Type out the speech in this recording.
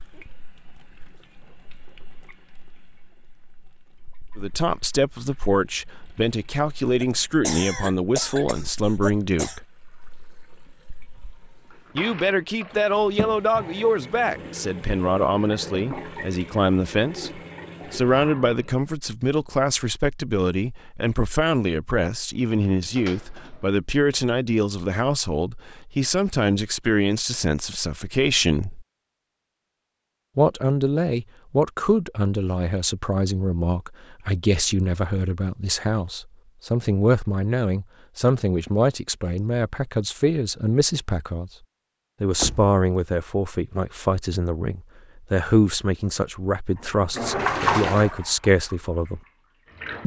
The top step of the porch bent a calculating scrutiny upon the wistful and slumbering Duke. "You better keep that old yellow dog of yours back," said Penrod ominously, as he climbed the fence. Surrounded by the comforts of middle-class respectability, and profoundly oppressed, even in his youth, by the Puritan ideals of the household, he sometimes experienced a sense of suffocation. What could underlie her surprising remark, "I guess you never heard about this house"? Something worth my knowing, something which might explain Mayor Packard's fears and Mrs. Packard's. They were sparring with their forefeet like fighters in the ring, their hoofs making such rapid thrusts that the eye could scarcely follow them.